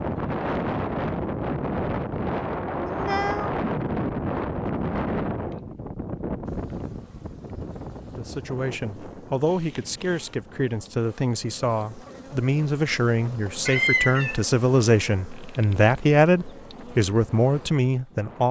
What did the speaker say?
No. The situation. Although he could scarce give credence to the things he saw, the means of assuring your safe return to civilization, and that, he added, is worth more to me than all